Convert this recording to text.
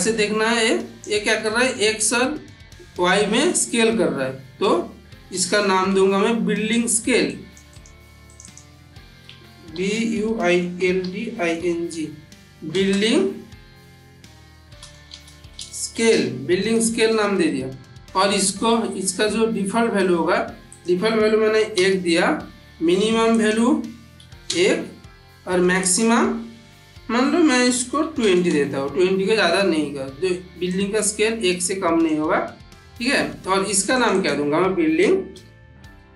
से देखना है ये क्या कर रहा है, एक्स और वाई में स्केल कर रहा है, तो इसका नाम दूंगा मैं building scale, BUILDING, building scale नाम दे दिया। और इसका जो डिफ़ॉल्ट वैल्यू होगा, डिफ़ॉल्ट वैल्यू मैंने 1 दिया, मिनिमम वैल्यू 1 और मैक्सिमम मान लो मैं इसको 20 देता हूँ, 20 को ज़्यादा नहीं कर, जो बिल्डिंग का स्केल 1 से कम नहीं होगा, ठीक है। और इसका नाम क्या दूंगा मैं, बिल्डिंग